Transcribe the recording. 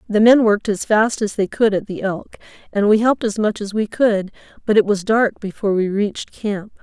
The men worked as fast as they could at the elk, and we helped as much as we could, but it was dark before we reached camp.